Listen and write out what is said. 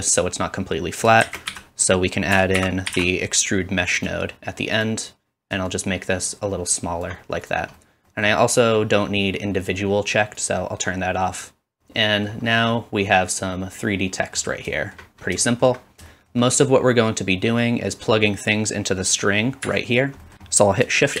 so it's not completely flat. So we can add in the extrude mesh node at the end, and I'll just make this a little smaller like that. And I also don't need individual checked, so I'll turn that off. And now we have some 3D text right here. Pretty simple. Most of what we're going to be doing is plugging things into the string right here. So I'll hit Shift